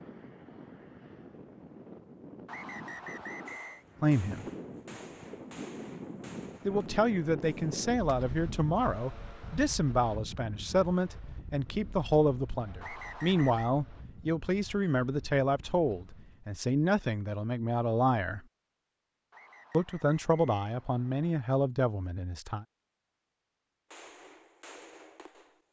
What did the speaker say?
Claim him. It will tell you that they can sail out of here tomorrow, disembowel a Spanish settlement, and keep the whole of the plunder. Meanwhile, you'll please to remember the tale I've told, and say nothing that'll make me out a liar. Looked with untroubled eye upon many a hell of devilment in his time.